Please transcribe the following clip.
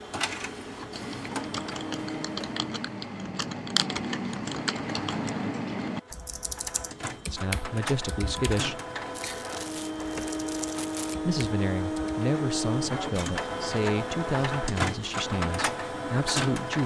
It's now majestically skittish. Mrs. Veneering never saw such velvet, say 2,000 pounds as she stands. Absolute jewel.